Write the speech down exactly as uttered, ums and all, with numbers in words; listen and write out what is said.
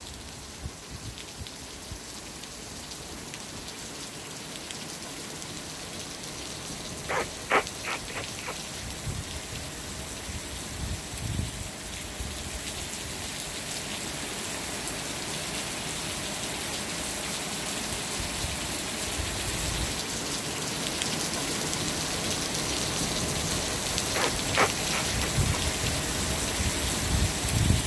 (no speech)